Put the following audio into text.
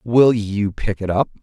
will you pick it up?